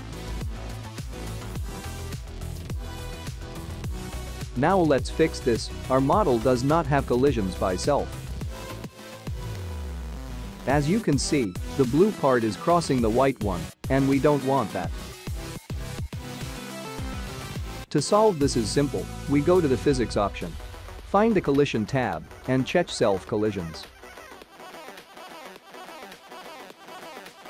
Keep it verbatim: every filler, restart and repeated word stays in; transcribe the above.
Now let's fix this. Our model does not have collisions by self. As you can see, the blue part is crossing the white one, and we don't want that. To solve this is simple, we go to the physics option. Find the collision tab and check self collisions.